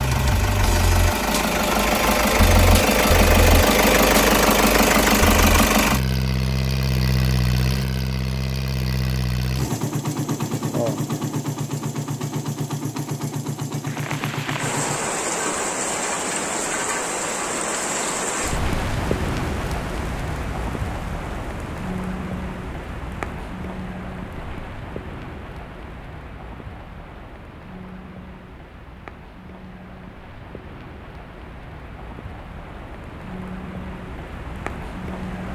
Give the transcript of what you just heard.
(no speech)